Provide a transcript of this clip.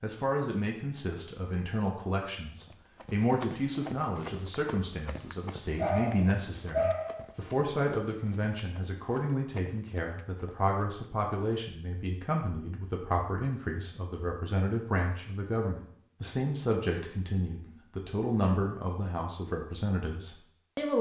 as far as it may consist of internal collections, a more diffusive knowledge of the circumstances of a state may be necessary. The foresight of the convention has accordingly taken care that the progress of population may be accompanied with a proper increase of the representative branch of the government. The same subject continued. The total number of the House of Representatives.